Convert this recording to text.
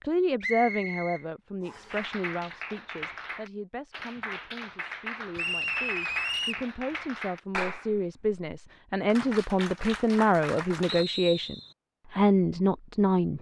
Clearly observing, however, from the expression in Ralph's features that he had best come to the point as speedily as might be, he composed himself for more serious business, and entered upon the pith and marrow of his negotiation. "And not 9